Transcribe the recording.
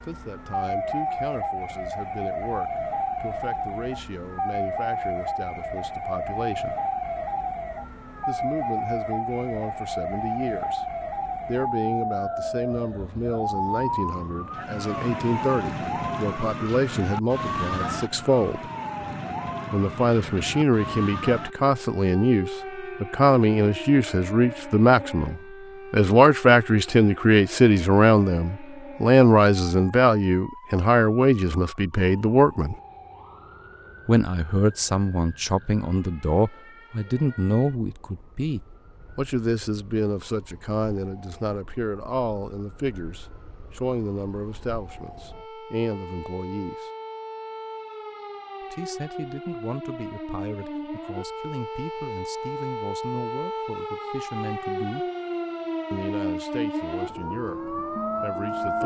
Since that time, two counterforces have been at work to affect the ratio of manufacturing establishments to population. This movement has been going on for 70 years, there being about the same number of mills in 1900 as in 1830, where population had multiplied sixfold. When the finest machinery can be kept constantly in use, economy in its use has reached the maximum. As large factories tend to create cities around them, land rises in value and higher wages must be paid the workmen. When I heard someone chopping on the door, I didn't know who it could be. Much of this has been of such a kind that it does not appear at all in the figures showing the number of establishments and of employees. T said he didn't want to be a pirate because killing people and stealing was no work for a good fisherman to do. The United States and Western Europe have reached the